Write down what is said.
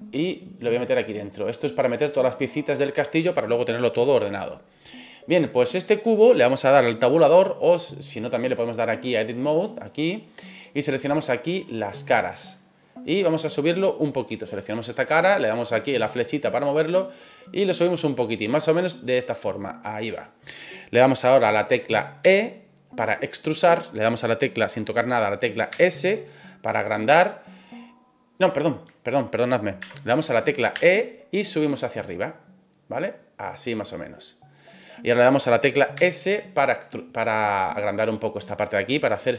y lo voy a meter aquí dentro. Esto es para meter todas las piecitas del castillo para luego tenerlo todo ordenado. Bien, pues este cubo le vamos a dar al tabulador, o si no también le podemos dar aquí a Edit Mode, aquí, y seleccionamos aquí las caras. Y vamos a subirlo un poquito, seleccionamos esta cara, le damos aquí la flechita para moverlo y lo subimos un poquitín, más o menos de esta forma, ahí va. Le damos ahora a la tecla E para extrusar, le damos a la tecla, sin tocar nada, a la tecla S para agrandar. No, perdonadme. Le damos a la tecla E y subimos hacia arriba, ¿vale? Así más o menos. Y ahora le damos a la tecla S para agrandar un poco esta parte de aquí, para hacer